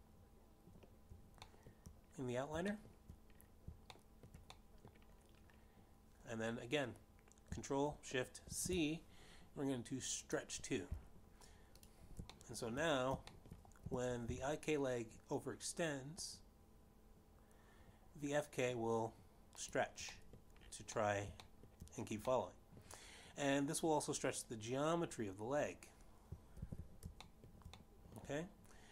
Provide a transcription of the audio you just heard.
in the outliner. And then again, Control-Shift-C, we're going to stretch 2. And so now, when the IK leg overextends, the FK will stretch to try and keep following. And this will also stretch the geometry of the leg. Okay?